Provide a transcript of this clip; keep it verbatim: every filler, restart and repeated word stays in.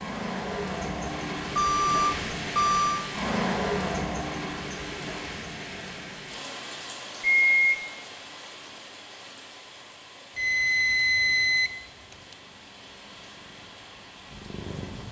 (no speech)